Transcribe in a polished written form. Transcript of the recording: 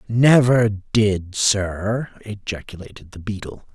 "Never did, sir," ejaculated the beetle.